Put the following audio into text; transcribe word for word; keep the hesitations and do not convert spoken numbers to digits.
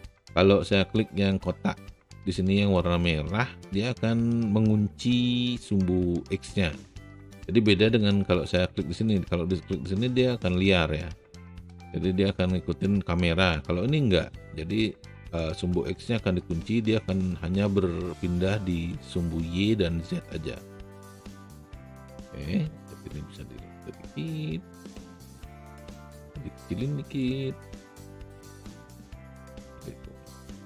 Kalau saya klik yang kotak di sini yang warna merah, dia akan mengunci sumbu X-nya. Jadi beda dengan kalau saya klik di sini. Kalau diklik di sini dia akan liar ya. Jadi dia akan ngikutin kamera. Kalau ini enggak. Jadi uh, sumbu X-nya akan dikunci, dia akan hanya berpindah di sumbu Y dan Z aja. Oke, tapi ini bisa dikit, dikecilin dikit.